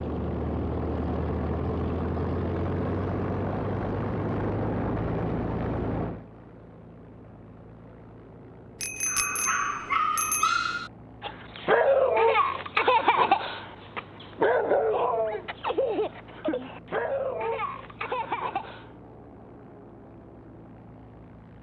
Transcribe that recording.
(no speech)